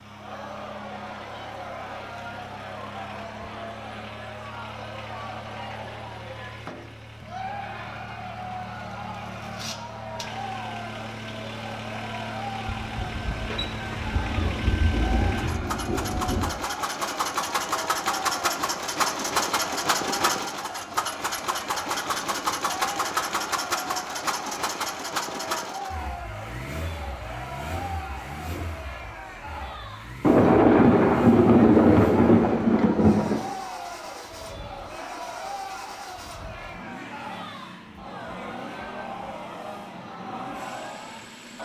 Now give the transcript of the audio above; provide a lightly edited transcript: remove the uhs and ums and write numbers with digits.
(no speech)